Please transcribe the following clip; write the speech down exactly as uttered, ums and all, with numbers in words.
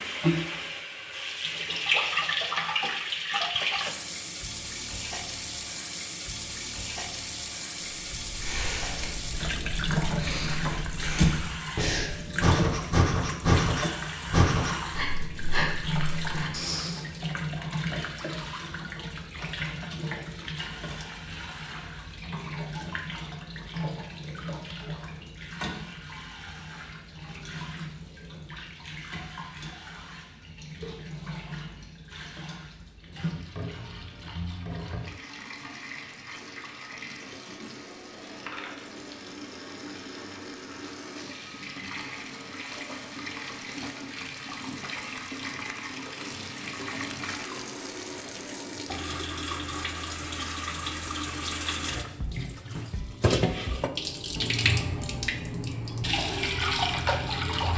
(no speech)